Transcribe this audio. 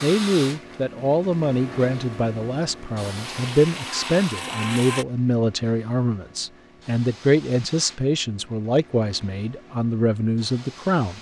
They knew that all the money granted by the last Parliament had been expended on naval and military armaments, and that great anticipations were likewise made on the revenues of the Crown.